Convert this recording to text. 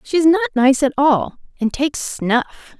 She's not nice at all and takes snuff.